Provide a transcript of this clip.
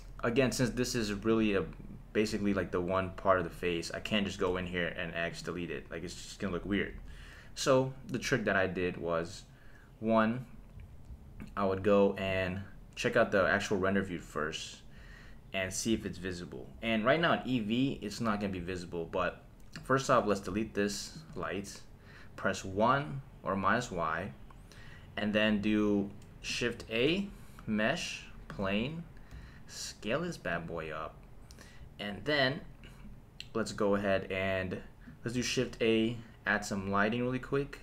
again, since this is really basically like the one part of the face, I can't just go in here and X delete it. Like, it's just gonna look weird. So the trick that I did was, one, I would go and check out the actual render view first and see if it's visible. And right now in Eevee, it's not gonna be visible, but first off, let's delete this light, press 1 or -Y, and then do Shift A, mesh, plane, scale this bad boy up, and then let's go ahead and let's do Shift A, add some lighting really quick,